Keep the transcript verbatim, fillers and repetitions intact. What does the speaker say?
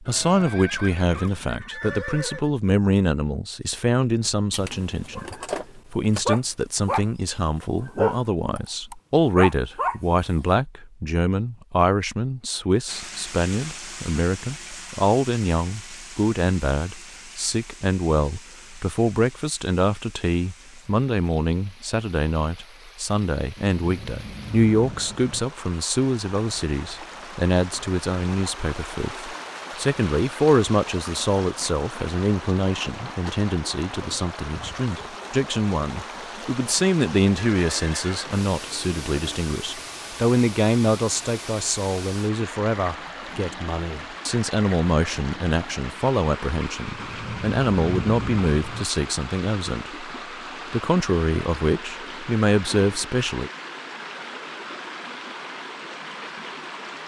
A sign of which we have in the fact that the principle of memory in animals is found in some such intention. For instance, that something is harmful or otherwise. All read it, white and black, German, Irishman, Swiss, Spaniard, American, old and young, good and bad, sick and well, before breakfast and after tea, Monday morning, Saturday night, Sunday and weekday. New York scoops up from the sewers of other cities and adds to its own newspaper filth. Secondly, for as much as the soul itself has an inclination and tendency to the something extrinsic. Objection one. It would seem that the interior senses are not suitably distinguished. Though in the game thou dost stake thy soul and lose it forever, get money. Since animal motion and action follow apprehension, an animal would not be moved to seek something absent, the contrary of which we may observe specially.